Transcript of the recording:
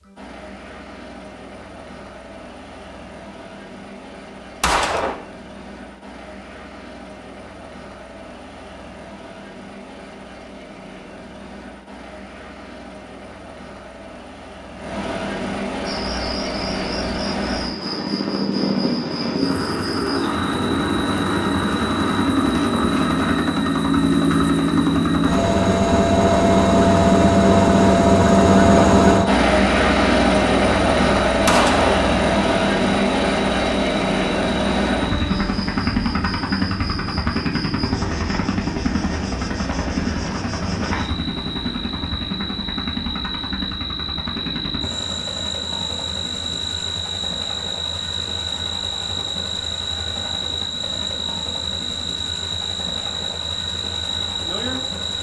Familiar?